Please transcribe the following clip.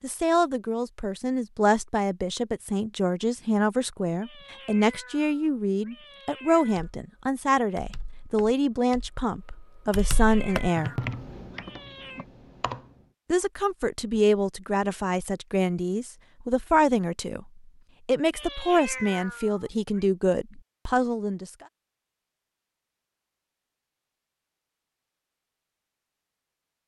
The sale of the girl's person is blessed by a bishop at St. George's, Hanover Square, and next year you read, at Roehampton, on Saturday, the Lady Blanche Pump of a son and heir. It is a comfort to be able to gratify such grandees with a farthing or two. It makes the poorest man feel that he can do good, puzzled and disgusted.